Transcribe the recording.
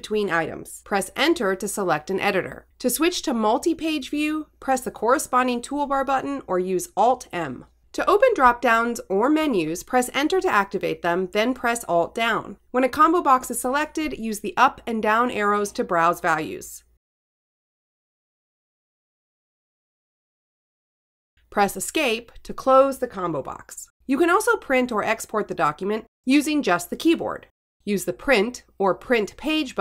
between items. Press Enter to select an editor. To switch to multi-page view, press the corresponding toolbar button or use Alt-M. To open drop-downs or menus, press Enter to activate them, then press Alt-Down. When a combo box is selected, use the up and down arrows to browse values. Press Escape to close the combo box. You can also print or export the document using just the keyboard. Use the Print or Print Page button